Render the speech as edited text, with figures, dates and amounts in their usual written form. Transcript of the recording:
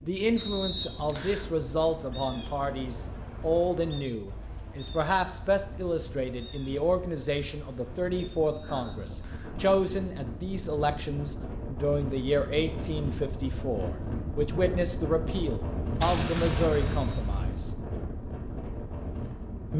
The influence of this result upon parties old and new is perhaps best illustrated in the organization of the 34th Congress, chosen at these elections during the year 1854, which witnessed the repeal of the Missouri Compromise.